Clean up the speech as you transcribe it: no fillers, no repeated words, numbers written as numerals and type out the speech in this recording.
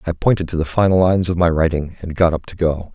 I pointed to the final lines of my writing and got up to go.